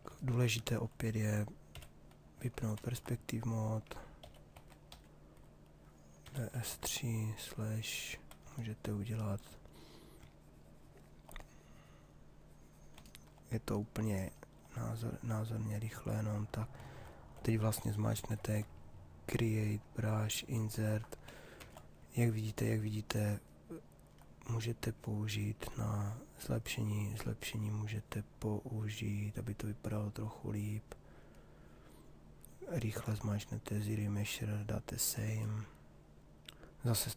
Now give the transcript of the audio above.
důležité opět je vypnout perspektiv mod. PS3 / můžete udělat. Je to úplně názorně rychle, jenom tak. Teď vlastně zmáčknete Create, Brush, Insert. Jak vidíte, můžete použít na zlepšení můžete použít, aby to vypadalo trochu líp. Rychle zmáčknete Z Remesher, dáte Same. Zase